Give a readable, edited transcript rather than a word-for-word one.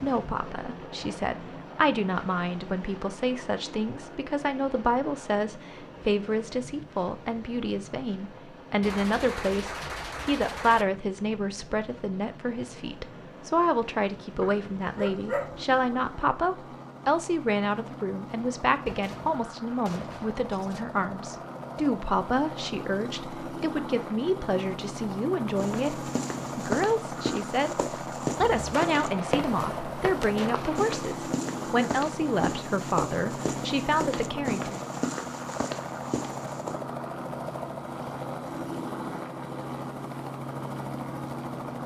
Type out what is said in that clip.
"No, Papa," she said. "I do not mind when people say such things, because I know the Bible says, 'Favor is deceitful, and beauty is vain,' and in another place, 'He that flattereth his neighbor spreadeth a net for his feet.' So I will try to keep away from that lady. Shall I not, Papa?" Elsie ran out of the room and was back again almost in a moment with the doll in her arms. "Do, Papa," she urged. "It would give me pleasure to see you enjoying it." "Girls," she said, "let us run out and see them off. They're bringing up the horses." When Elsie left her father, she found that the carriage